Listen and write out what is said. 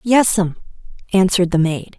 "Yes'm," answered the maid.